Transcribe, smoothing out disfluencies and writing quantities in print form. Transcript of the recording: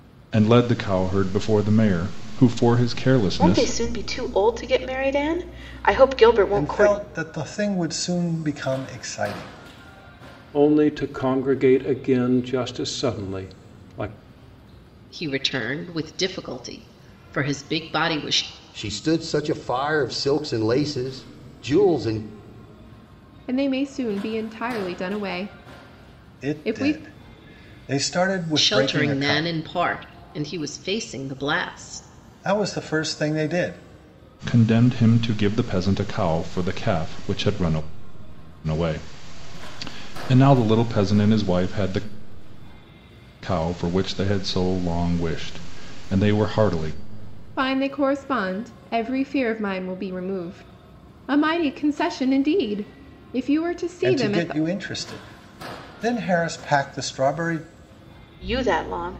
and led the cowherd before the mayor, who for his carelessness... Won't they soon be too old to get married, Anne? I hope Gilbert won't quit. And felt that the thing would soon become exciting. Only to congregate again just as suddenly, like... He returned with difficulty, for his big body was... She stood such a fire of silks and laces, jewels and they may soon be entirely done away. They started with sheltering Nan in part, and he was facing the blast. That was the first thing they did. Condemned him to give the peasant a cow for the calf which had run away. And now the little peasant and his wife had the cow for which they had so long wished, and they were heartily. Fine they correspond. Every fear of mine will be removed. A mighty concession indeed. If you were to see them... And to get you interested. Then Harris packed the strawberry... You that long.